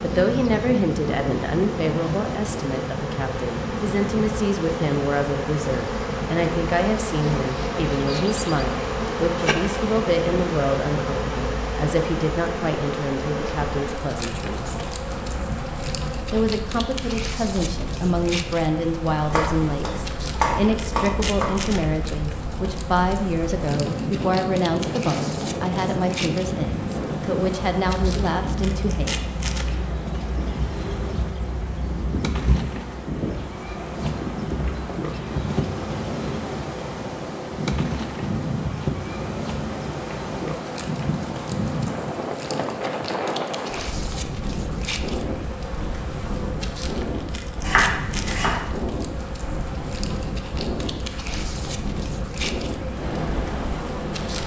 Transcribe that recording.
But though he never hinted at an unfavorable estimate of the captain, his intimacies with him were of a reserve, and I think I have seen him, even when he smiled, look the least little bit in the world uncomfortable, as if he did not quite enter into the captain's pleasantries. There was a complicated cousinship among these Brandons, Wilders, and Lakes, inextricable intermarriages, which 5 years ago, before I renounced the bar, I had at my fingers' ends, but which had now relapsed into hate.